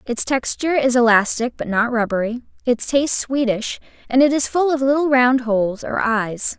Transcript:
Its texture is elastic but not rubbery. Its taste Swedish, and it is full of little round holes or eyes.